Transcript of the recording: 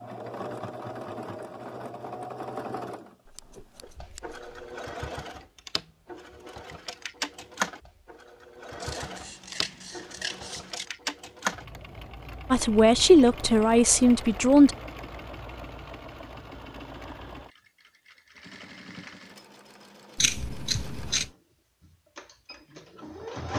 No matter where she looked, her eyes seemed to be drawn to.